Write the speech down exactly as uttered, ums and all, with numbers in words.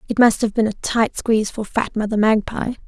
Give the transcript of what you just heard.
It must have been a tight squeeze for Fat Mother Magpie.